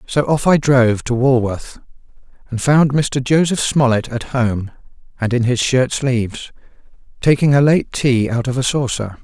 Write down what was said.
So off I drove to Walworth, and found Mr. Joseph Smollett at home, and in his shirt sleeves, taking a late tea out of a saucer.